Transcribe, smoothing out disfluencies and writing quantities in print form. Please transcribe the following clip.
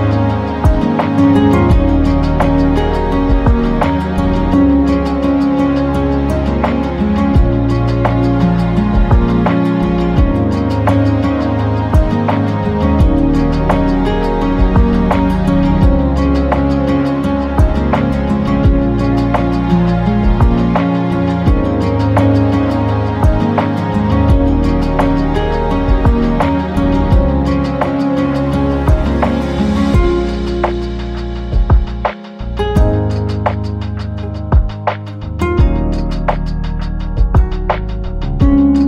(no speech)